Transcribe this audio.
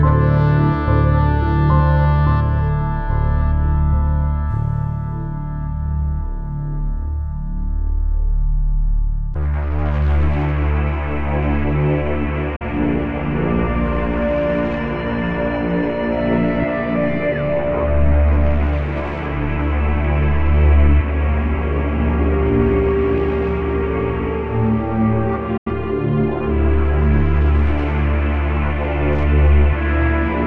(no speech)